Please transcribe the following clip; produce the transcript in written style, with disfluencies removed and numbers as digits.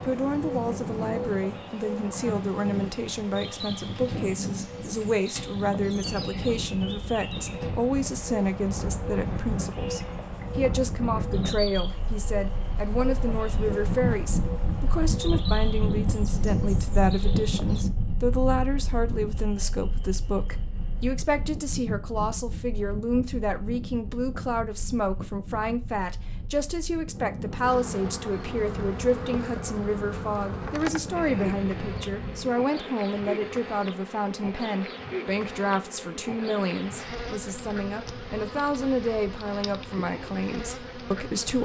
To adorn the walls of a library and then conceal the ornamentation by expensive bookcases is a waste, or rather a misapplication, of effects, always a sin against aesthetic principles. He had just come off the trail, he said, at one of the North River ferries. The question of binding leads incidentally to that of editions, though the latter is hardly within the scope of this book. You expected to see her colossal figure loom through that reeking blue cloud of smoke from frying fat, just as you expect the Palisades to appear through a drifting Hudson River fog. There was a story behind the picture, so I went home and let it drip out of a fountain pen. "Bank drafts for $2 million," was his summing up, "and $1,000 a day piling up for my claims. Book is too